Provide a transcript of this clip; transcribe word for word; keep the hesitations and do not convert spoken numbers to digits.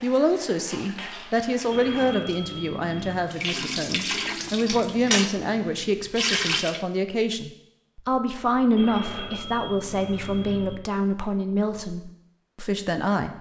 You will also see that he has already heard of the interview I am to have with Missus Holmes, and with what vehemence and anguish he expresses himself on the occasion. I'll be fine enough, if that will save me from being looked down upon in Milton. Fish then I,